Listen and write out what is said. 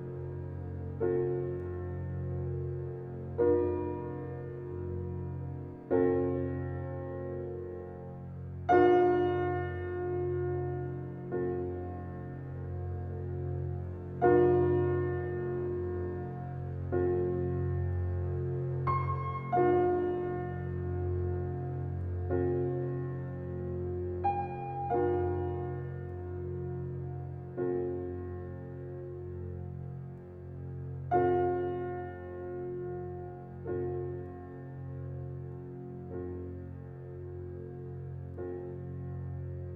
(no speech)